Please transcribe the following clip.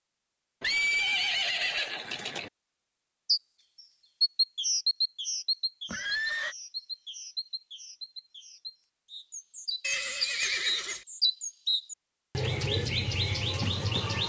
(no speech)